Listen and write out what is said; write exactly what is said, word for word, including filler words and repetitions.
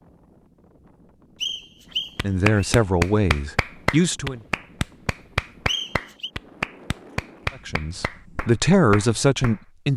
And there are several ways used to inflections. The terrors of such an